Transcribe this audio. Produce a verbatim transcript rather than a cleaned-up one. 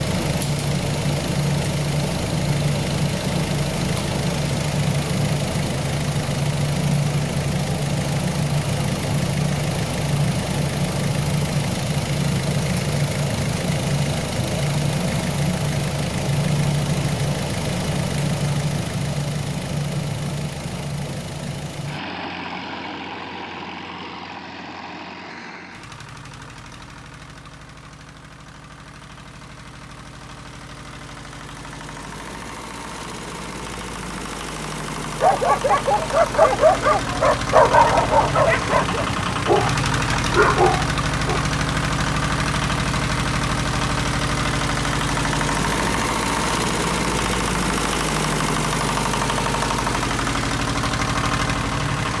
(no speech)